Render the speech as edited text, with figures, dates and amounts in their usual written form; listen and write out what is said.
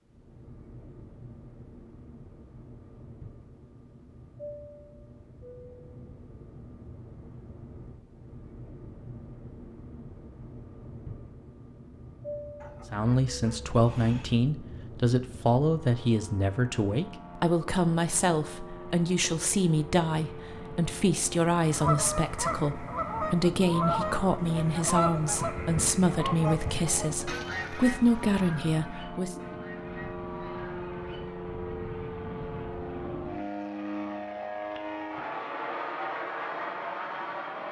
Soundly since 1219, does it follow that he is never to wake? I will come myself, and you shall see me die, and feast your eyes on the spectacle. And again he caught me in his arms, and smothered me with kisses. With no Garin here, with...